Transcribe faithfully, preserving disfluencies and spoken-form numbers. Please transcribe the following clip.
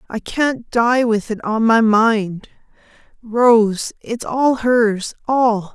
I can't die with it on my mind. Rose, it's all hers, all.